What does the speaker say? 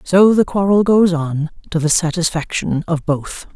So the quarrel goes on to the satisfaction of both.